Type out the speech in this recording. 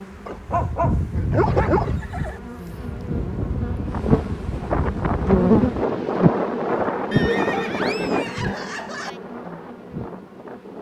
(no speech)